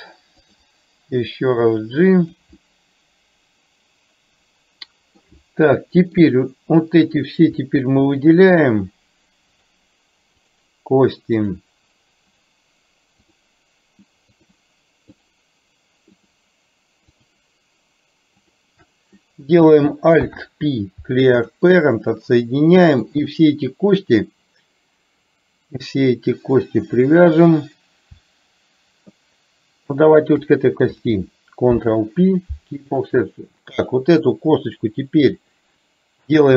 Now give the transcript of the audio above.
Еще раз G. Так, теперь вот эти все теперь мы выделяем. Кости. Делаем Alt-P, Clear Parent, отсоединяем и все эти кости привяжем. Давайте вот к этой кости. Ctrl-P, Keep Offset. Так, вот эту косточку теперь делаем